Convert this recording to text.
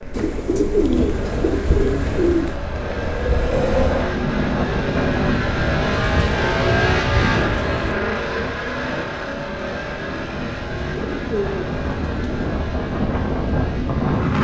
(no speech)